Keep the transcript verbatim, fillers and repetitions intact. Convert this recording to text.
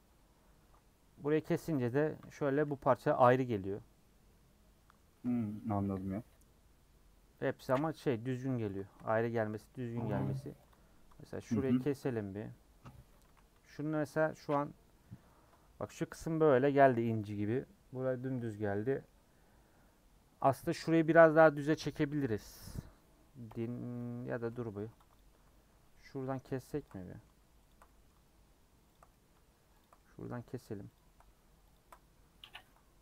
Burayı kesince de şöyle bu parça ayrı geliyor. Hmm, anladım ya. Hepsi ama şey düzgün geliyor. Ayrı gelmesi, düzgün gelmesi. Mesela şurayı hı hı. keselim bir. Şunu mesela şu an bak şu kısım böyle geldi inci gibi. Buraya dümdüz geldi. Aslında şurayı biraz daha düze çekebiliriz. Din ya da dur bu. Şuradan kessek mi bir? Şuradan keselim.